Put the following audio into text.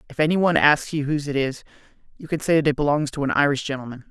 If anyone asks you whose it is, you can say that it belongs to an Irish gentleman.